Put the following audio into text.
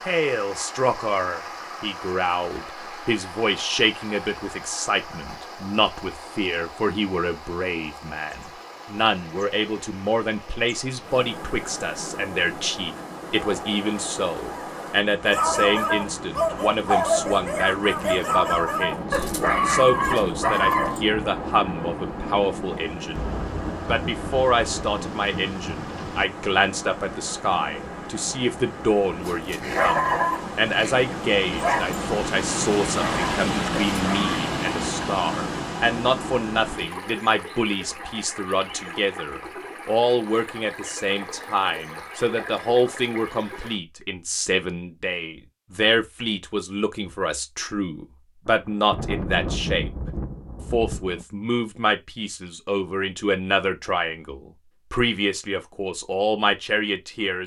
"Hail, Strokar," he growled, his voice shaking a bit with excitement, not with fear, for he were a brave man. None were able to more than place his body twixt us and their chief. It was even so, and at that same instant, one of them swung directly above our heads, so close that I could hear the hum of a powerful engine. But before I started my engine, I glanced up at the sky to see if the dawn were yet come, and as I gazed, I thought I saw something come between me and a star. And not for nothing did my bullies piece the rod together, all working at the same time, so that the whole thing were complete in 7 days. Their fleet was looking for us true, but not in that shape. Forthwith moved my pieces over into another triangle. Previously, of course, all my charioteers